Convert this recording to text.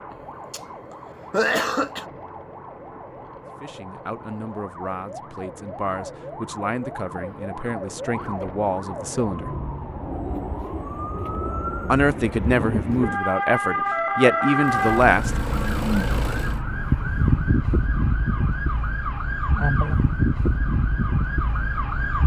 Fishing out a number of rods, plates, and bars which lined the covering and apparently strengthened the walls of the cylinder. On Earth they could never have moved without effort, yet even to the last,